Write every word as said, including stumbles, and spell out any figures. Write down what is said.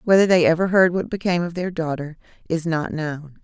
Whether they ever heard what became of their daughter is not known.